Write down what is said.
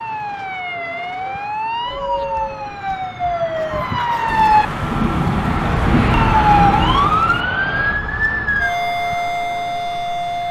(no speech)